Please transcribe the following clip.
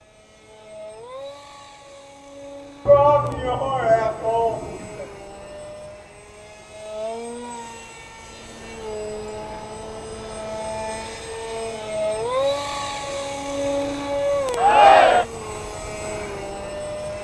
From your apple.